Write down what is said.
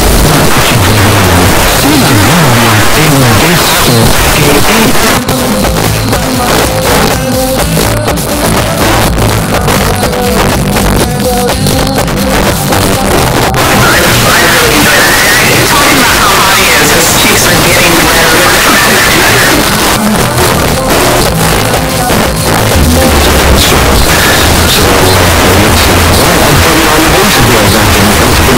(no speech)